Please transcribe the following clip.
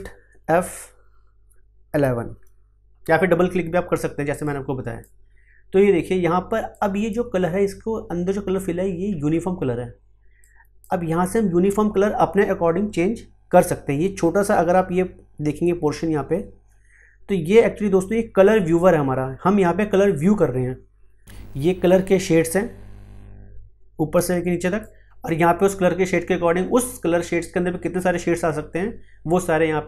F11 या फिर double click भी आप कर सकते हैं जैसे मैंने आपको बताया। तो ये देखिए यहाँ पर अब ये जो कलर है, इसको अंदर जो कलर फिल है ये यूनिफॉर्म कलर है। अब यहाँ से हम यूनिफॉर्म कलर अपने अकॉर्डिंग चेंज कर सकते हैं। ये छोटा सा अगर आप ये देखेंगे पोर्शन यहाँ पे, तो ये एक्चुअली दोस्तों ये कलर व्यूवर है हमारा। हम यहाँ पे कलर व्यू कर रहे हैं। ये कलर के शेड्स हैं ऊपर से लेकर नीचे तक, और यहाँ पे उस कलर के शेड के अकॉर्डिंग उस कलर शेड्स के अंदर पे कितने सारे शेड्स आ सकते हैं वो सारे यहाँ